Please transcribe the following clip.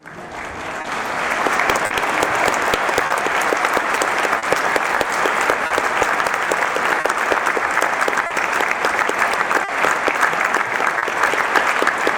(no speech)